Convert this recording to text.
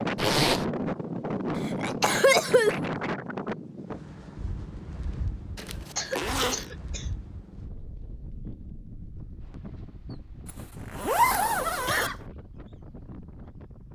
(no speech)